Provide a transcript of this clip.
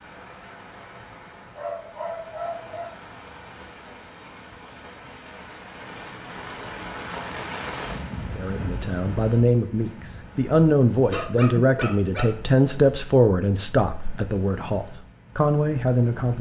In the town by the name of Meeks. The unknown voice then directed me to take 10 steps forward and stop at the word halt. Conway had an accomplice.